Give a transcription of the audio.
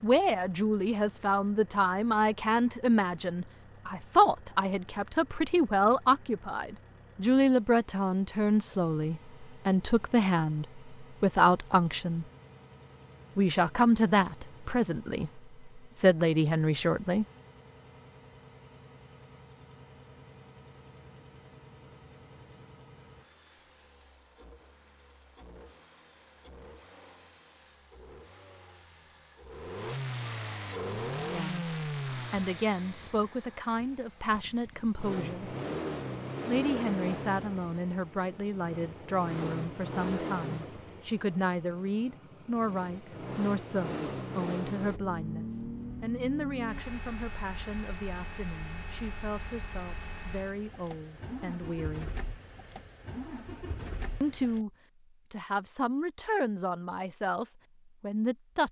Where Julie has found the time I can't imagine. I thought I had kept her pretty well occupied." Julie Le Breton turned slowly and took the hand without unction. "We shall come to that presently," said Lady Henry shortly. And again spoke with a kind of passionate composure. Lady Henry sat alone in her brightly lighted drawing-room for some time. She could neither read, nor write, nor sew, owing to her blindness, and in the reaction from her passion of the afternoon she felt herself very old and weary. To have some returns on myself when the